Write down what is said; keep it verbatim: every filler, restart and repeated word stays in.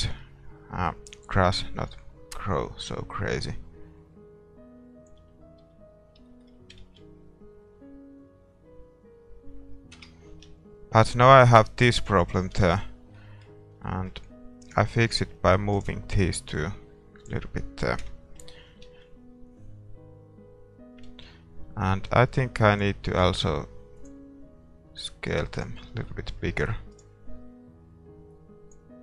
just uh, grass, not grow so crazy. But now I have this problem there, and I fix it by moving these two a little bit there. And I think I need to also scale them a little bit bigger.